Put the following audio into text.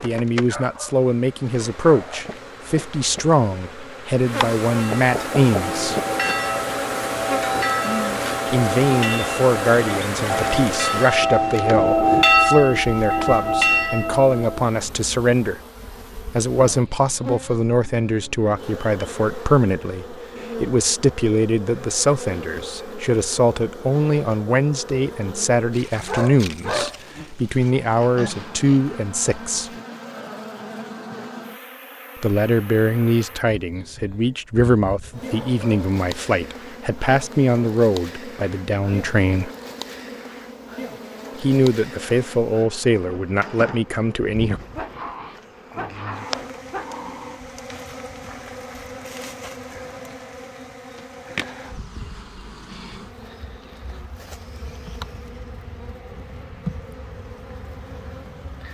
The enemy was not slow in making his approach, 50 strong, headed by one Matt Ames. In vain the 4 guardians of the peace rushed up the hill, flourishing their clubs and calling upon us to surrender. As it was impossible for the North Enders to occupy the fort permanently, it was stipulated that the South Enders should assault it only on Wednesday and Saturday afternoons, between the hours of 2 and 6. The letter bearing these tidings had reached Rivermouth the evening of my flight, had passed me on the road by the down train. He knew that the faithful old sailor would not let me come to any...